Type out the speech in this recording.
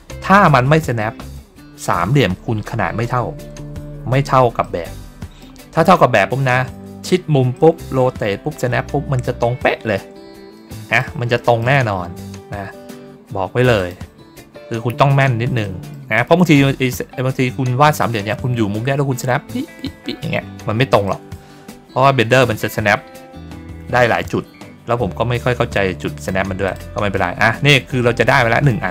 ถ้ามันไม่ snap สามเหลี่ยมคุณขนาดไม่เท่ากับแบบถ้าเท่ากับแบบปุ๊บนะชิดมุมปุ๊บโรเตทปุ๊บ snap ปุ๊บมันจะตรงเป๊ะเลยนะมันจะตรงแน่นอนนะบอกไว้เลยคือคุณต้องแม่นนิดนึงนะเพราะบางทีคุณวาดสามเหลี่ยมเนี่ยคุณอยู่มุมนี้แล้วคุณ snap ปิ๊อย่างเงี้ยมันไม่ตรงหรอกเพราะว่า Blender มันจะ snap ได้หลายจุดแล้วผมก็ไม่ค่อยเข้าใจจุด snap มันด้วยก็ไม่เป็นไรนี่คือเราจะได้มาแล้ว1 อัน